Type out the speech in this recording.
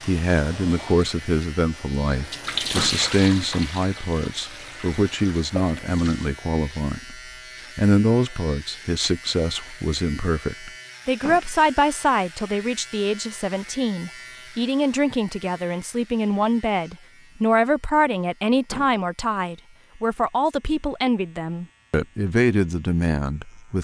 He had, in the course of his eventful life, to sustain some high parts for which he was not eminently qualified, and in those parts his success was imperfect. They grew up side by side till they reached the age of 17, eating and drinking together and sleeping in one bed, nor ever parting at any time or tide, wherefore all the people envied them. It evaded the demand